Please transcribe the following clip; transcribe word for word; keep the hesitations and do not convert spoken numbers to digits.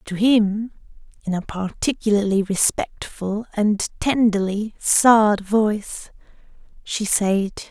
To him, in a particularly respectful and tenderly sad voice, she said,